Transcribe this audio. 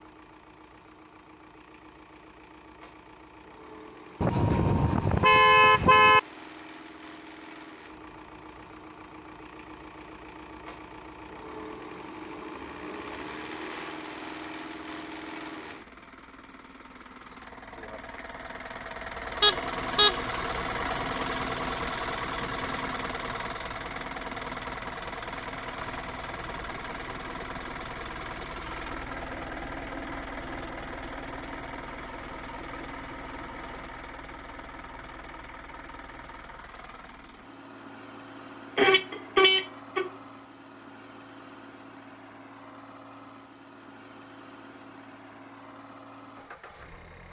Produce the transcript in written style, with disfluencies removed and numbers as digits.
(no speech)